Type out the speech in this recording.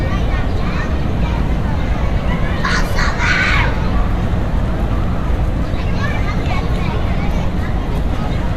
(no speech)